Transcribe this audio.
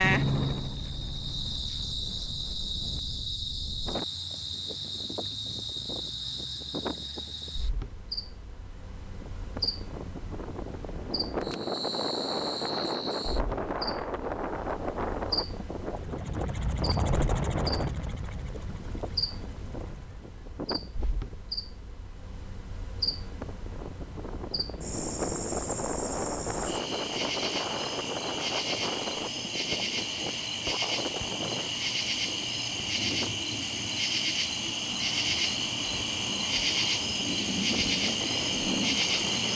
(no speech)